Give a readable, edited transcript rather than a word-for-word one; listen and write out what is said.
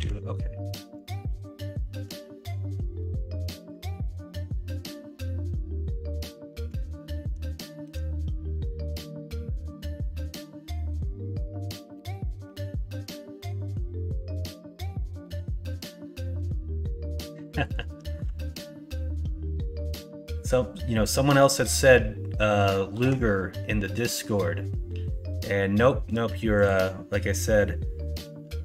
Okay. So, someone else had said Luger in the Discord, and nope, you're like I said,